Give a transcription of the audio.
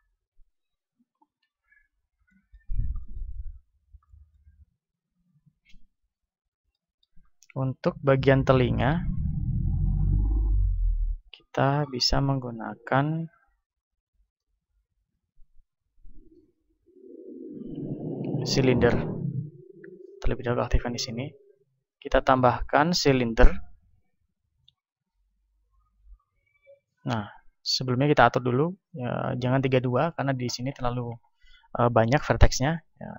Untuk bagian telinga, kita bisa menggunakan silinder. Terlebih dahulu aktifkan di sini. Kita tambahkan silinder. Nah, sebelumnya kita atur dulu, ya, jangan 32 karena di sini terlalu banyak vertexnya. Ya,